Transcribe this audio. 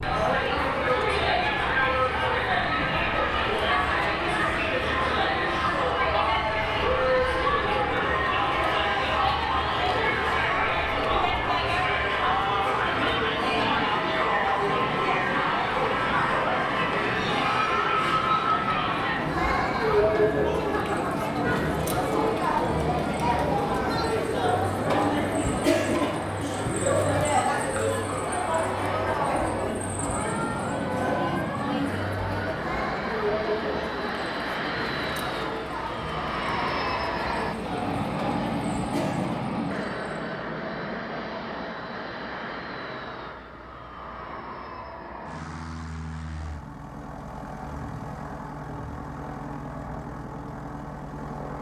(no speech)